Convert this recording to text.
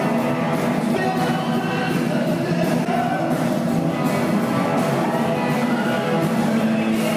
(no speech)